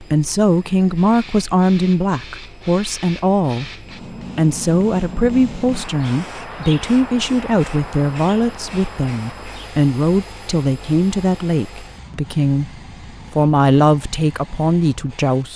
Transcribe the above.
And so King Mark was armed in black, horse and all. And so at a privy postern they too issued out with their varlets with them, and rode till they came to that lake. The king, "For my love take upon thee to joust."